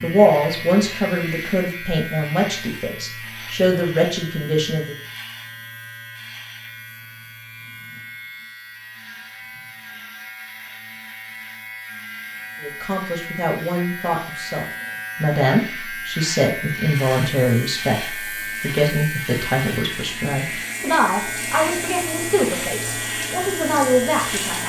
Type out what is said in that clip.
The walls, once covered with a coat of paint now much defaced, show the wretched condition of the accomplished without one thought of self. "Madame," she said with involuntary respect, forgetting that the title was prescribed. "And I was forgetting the silver plate. What is the value of that, if I